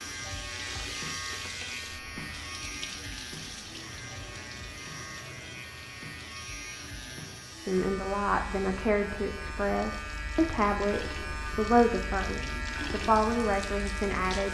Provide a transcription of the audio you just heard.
And the light then are carried to express the tablet below the phone. The following record has been added